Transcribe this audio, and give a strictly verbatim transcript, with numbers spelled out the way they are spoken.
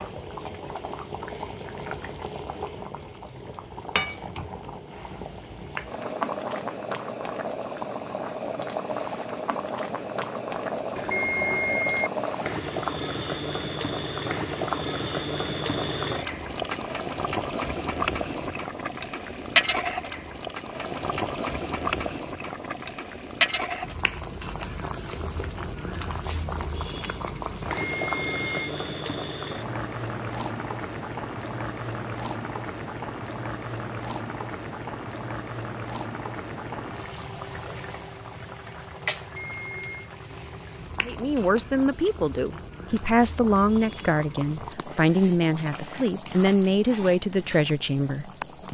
Me worse than the people do. He passed the long-necked guard again, finding the man half asleep, and then made his way to the treasure chamber.